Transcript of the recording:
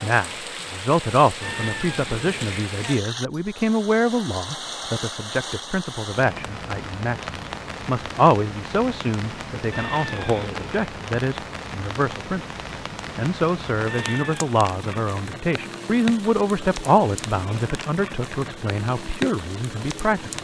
Now, it resulted also from the presupposition of these ideas that we became aware of a law that the subjective principles of action, i.e. maxims, must always be so assumed that they can also hold as objective, that is, universal principles, and so serve as universal laws of our own dictation. Reason would overstep all its bounds if it undertook to explain how pure reason can be practical.